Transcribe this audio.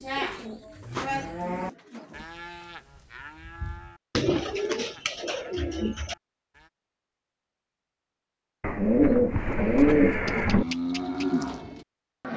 (no speech)